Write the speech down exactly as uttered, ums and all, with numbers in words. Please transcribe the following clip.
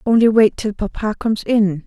Only wait till Papa comes in.